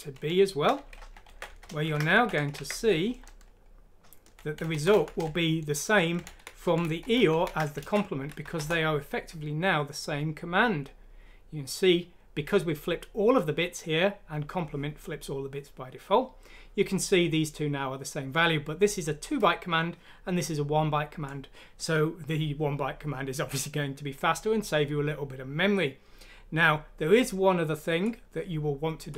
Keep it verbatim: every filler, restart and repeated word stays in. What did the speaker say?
to B as well, where you're now going to see that the result will be the same from the E O R as the complement, because they are effectively now the same command. You can see, because we've flipped all of the bits here and complement flips all the bits by default, you can see these two now are the same value, but this is a two byte command and this is a one byte command. So the one byte command is obviously going to be faster and save you a little bit of memory. Now, there is one other thing that you will want to do.